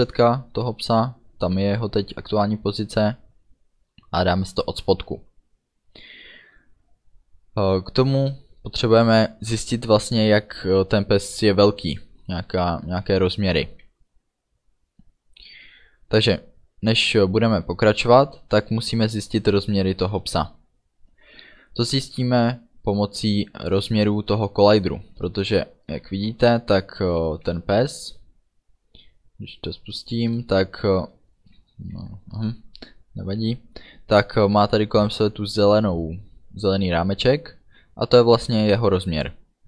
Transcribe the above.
toho psa, tam je jeho teď aktuální pozice a dáme si to od spodku. K tomu potřebujeme zjistit vlastně, jak ten pes je velký, nějaké rozměry. Takže než budeme pokračovat, tak musíme zjistit rozměry toho psa. To zjistíme pomocí rozměrů toho kolidru, protože jak vidíte, tak ten pes, když to spustím, tak nevadí, tak má tady kolem sebe tu zelený rámeček a to je vlastně jeho rozměr.